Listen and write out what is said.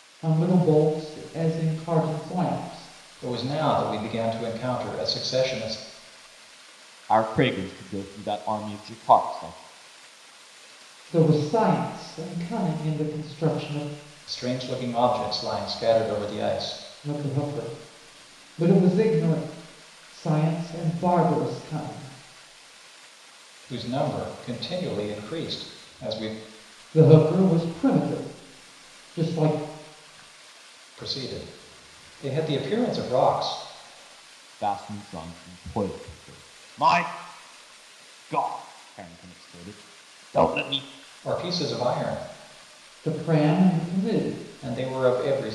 and little bolts as in cardinal lamps. It was now that we began to encounter a successionist. Our fragrance could go through that army of Jacquards. There was science and cunning in the construction of strange-looking objects lying scattered over the ice. Mr. Hooker. But it was ignorant science and barbarous cunning, whose number continually increased as we... The Hooker was primitive, just like... proceeded. They had the appearance of rocks. Vastly drunk and toilet paper. My God, Harrington exploded. Don't let me... Or pieces of iron. The pram and the canoe. And they were of every